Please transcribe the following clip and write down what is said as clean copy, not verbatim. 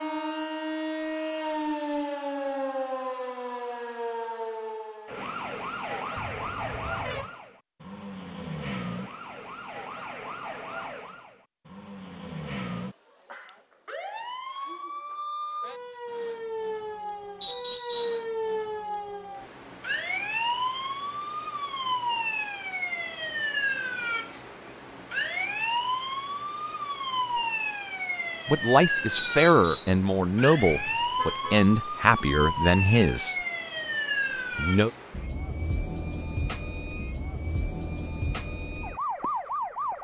What life is fairer and more noble? What end happier than his? No.